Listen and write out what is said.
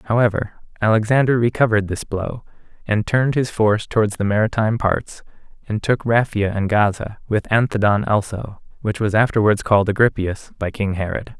However, Alexander recovered this blow and turned his force towards the maritime parts, and took Raphia and Gaza, with Anthedon also, which was afterwards called Agrippias by King Herod.